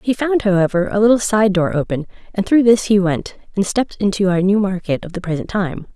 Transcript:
He found, however, a little side door open, and through this he went, and stepped into our new market of the present time.